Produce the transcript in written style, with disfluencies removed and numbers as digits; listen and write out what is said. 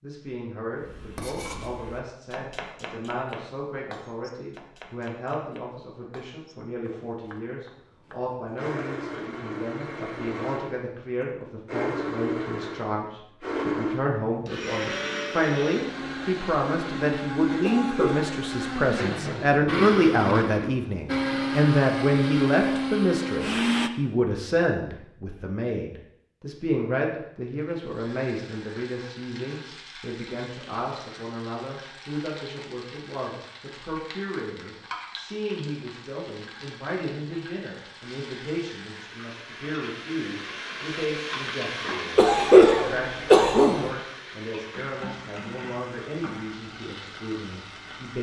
This being heard, the court and all the rest said that the man of so great authority, who had held the office of a bishop for nearly 40 years, ought by no means to be condemned, but being altogether cleared of the faults owing to his charge, should return home with honor. Finally, he promised that he would leave her mistress's presence at an early hour that evening, and that when he left the mistress, he would ascend with the maid. This being read, the hearers were amazed, and the readers ceasing, they began to ask of one another who that bishop Wilfrid was. The procurators, seeing he was going, invited him to dinner, an invitation which the musketeer refused with a rejection. And as Aramis had no longer any reason to exclude him,